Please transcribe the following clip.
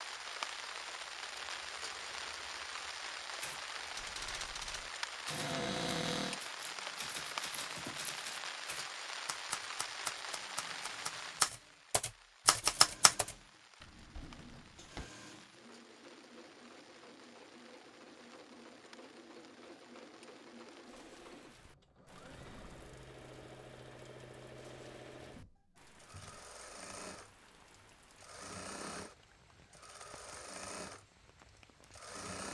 (no speech)